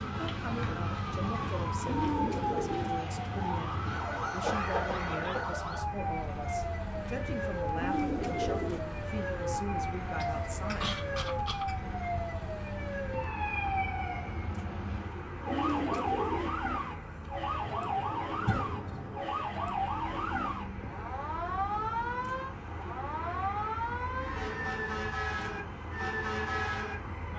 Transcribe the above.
Jemaah Phillips said the pleasant words to the men, wishing them a Merry Christmas for all of us. Judging from the laughing and shuffling feet as soon as we got outside.